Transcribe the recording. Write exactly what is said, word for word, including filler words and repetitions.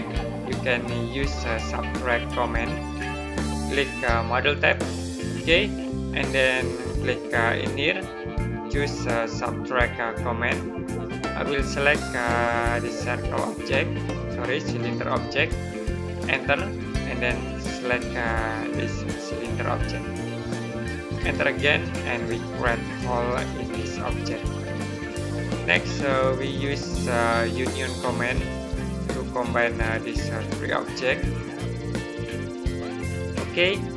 you can use uh, subtract comment, click uh, model tab, okay, and then click uh, in here, choose uh, subtract uh, comment. I will select uh, the circle object, sorry, cylinder object, enter, and then select uh, this cylinder object, enter again, and we create hole in this object. Next, uh, we use uh, union command to combine uh, these uh, three objects. Okay,